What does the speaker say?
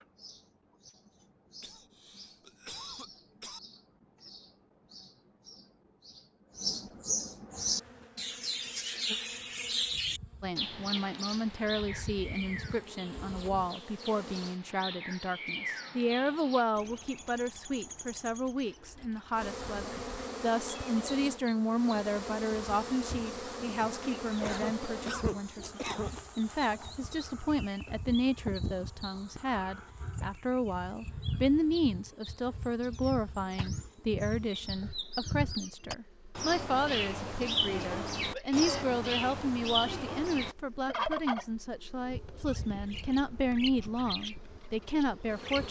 Length, one might momentarily see an inscription on a wall before being enshrouded in darkness. The air of a well will keep butter sweet for several weeks in the hottest weather. Thus, in cities during warm weather, butter is often cheap. A housekeeper may then purchase a winter supply. In fact, his disappointment at the nature of those tongues had, after a while, been the means of still further glorifying the erudition of Christminster. My father is a pig breeder, and these girls are helping me wash the innards for black puddings and such like. Helpless men cannot bear need long. They cannot bear fortune.